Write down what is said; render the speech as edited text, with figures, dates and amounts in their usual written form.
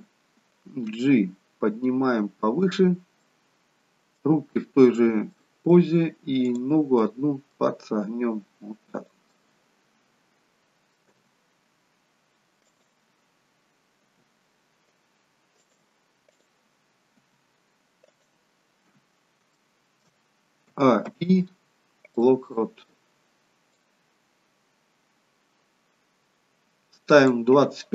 G поднимаем повыше, руки в той же позе и ногу одну подсогнем вот так. И локрот. Ставим 25.